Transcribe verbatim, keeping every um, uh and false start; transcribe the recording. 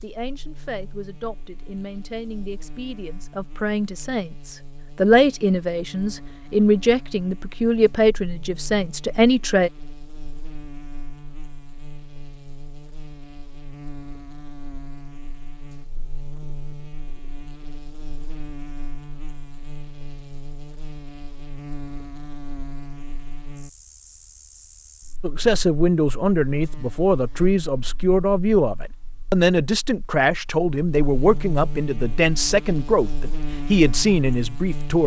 The ancient faith was adopted in maintaining the expedience of praying to saints. The late innovations in rejecting the peculiar patronage of saints to any trade successive windows underneath before the trees obscured our view of it. And then a distant crash told him they were working up into the dense second growth that he had seen in his brief tour